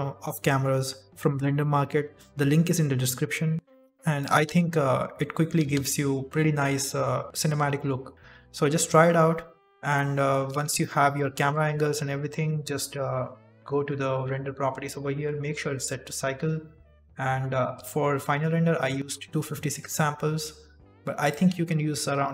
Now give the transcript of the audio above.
of cameras from Blender Market. The link is in the description, and I think it quickly gives you pretty nice cinematic look. So just try it out, and once you have your camera angles and everything, just go to the render properties over here, make sure it's set to cycle, and for final render I used 256 samples, but I think you can use around